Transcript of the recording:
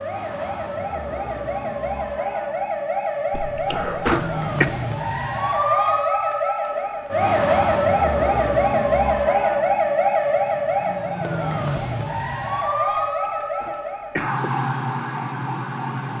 (no speech)